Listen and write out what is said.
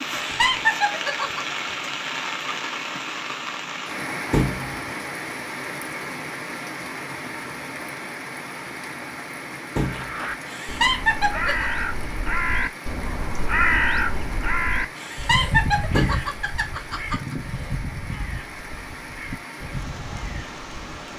(no speech)